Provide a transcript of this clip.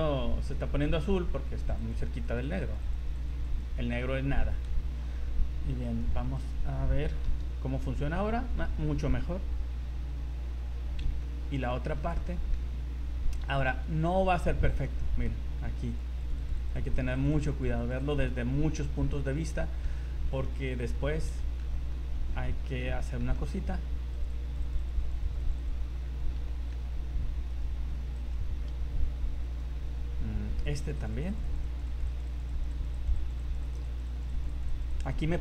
se está poniendo azul porque está muy cerquita del negro. El negro es nada. Y bien, vamos a ver cómo funciona ahora. Mucho mejor. Y la otra parte, ahora no va a ser perfecto. Miren, aquí hay que tener mucho cuidado, verlo desde muchos puntos de vista, porque después hay que hacer una cosita. Este también. Aquí me